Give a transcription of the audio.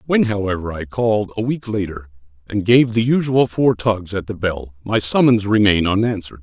When, however, I called a week later and gave the usual 4 tugs at the bell, my summons remained unanswered.